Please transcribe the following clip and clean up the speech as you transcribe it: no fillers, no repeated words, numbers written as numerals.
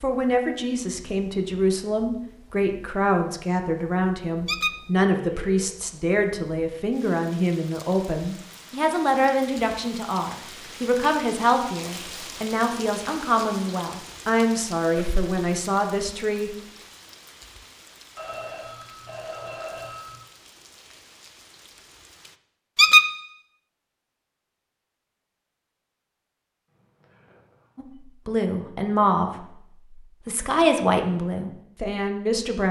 For whenever Jesus came to Jerusalem, great crowds gathered around him. None of the priests dared to lay a finger on him in the open. He has a letter of introduction to R. He recovered his health here, and now feels uncommonly well. I'm sorry for when I saw this tree. Blue and mauve. The sky is white and blue. And Mr. Brown